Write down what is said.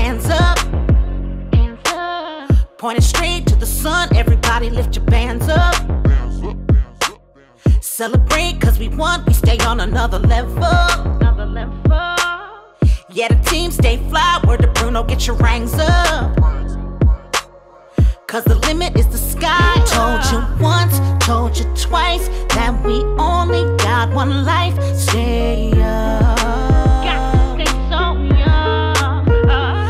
Hands up, pointing straight to the sun. Everybody lift your bands up. Celebrate cause we won, we stay on another level. Yeah, the team stay fly, word to Bruno, get your ranks up. Cause the limit is the sky. Told you once, told you twice, that we only got one life. Stay up.